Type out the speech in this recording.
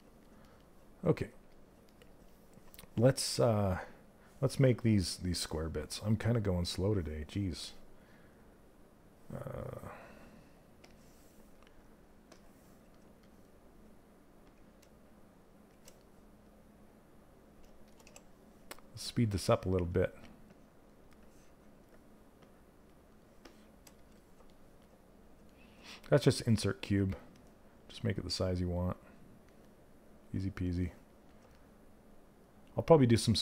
Okay. Let's make these square bits. I'm kind of going slow today. Jeez. Speed this up a little bit. That's just insert cube. Just make it the size you want. Easy peasy. I'll probably do some